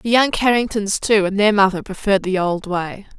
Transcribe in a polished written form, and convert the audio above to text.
The young Carringtons too and their mother preferred the old way.